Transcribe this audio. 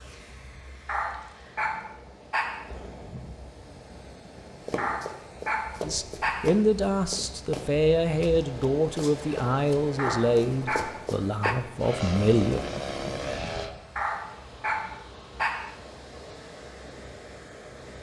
In the dust the fair-haired daughter of the Isles is laid, the love of millions.